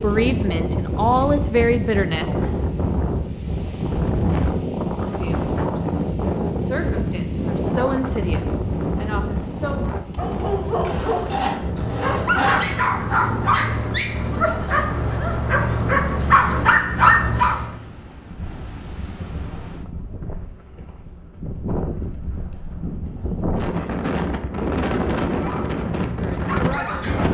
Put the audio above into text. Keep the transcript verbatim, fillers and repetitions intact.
Bereavement in all its varied bitterness, circumstances are so insidious and often so...